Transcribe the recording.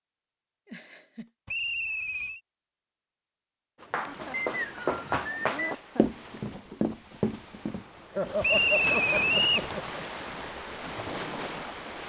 (no speech)